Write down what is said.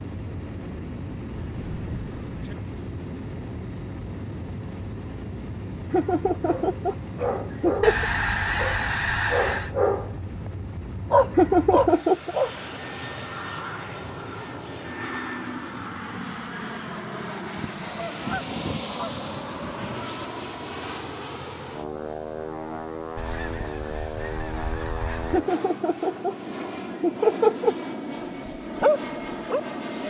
(no speech)